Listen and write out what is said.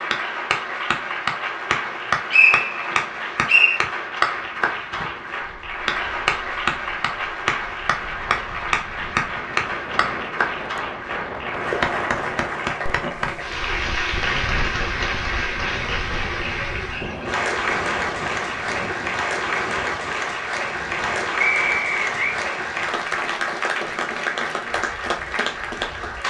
(no speech)